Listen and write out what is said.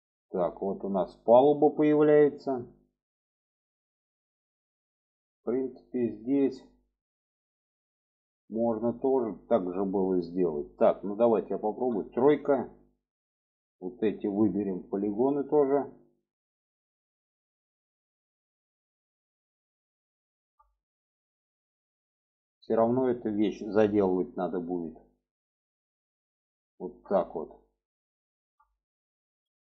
Так, вот у нас палуба появляется. В принципе, здесь можно тоже так же было сделать. Так, ну давайте я попробую. Тройка. Вот эти выберем полигоны тоже. Все равно эту вещь заделывать надо будет. Вот так вот.